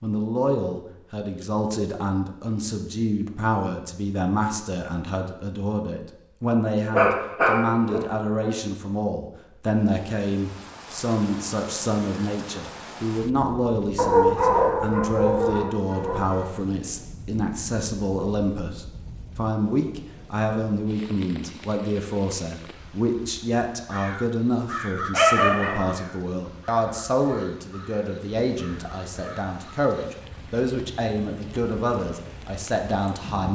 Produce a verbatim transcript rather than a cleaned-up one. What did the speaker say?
when the loyal had exalted and unsubdued power to be their master and had adored it, when they had demanded adoration from all, then there came some such son of nature who would not loyally submit and drove the adored power from its inaccessible Olympus. If I am weak, I have only weak means, like the aforesaid, which yet are good enough for a considerable part of the world. With regard solely to the good of the agent, I set down to courage. Those which aim at the good of others, I set down to high